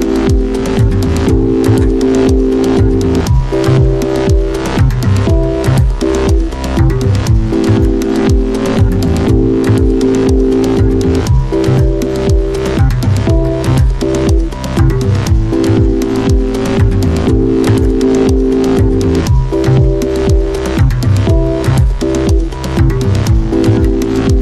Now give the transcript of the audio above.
(no speech)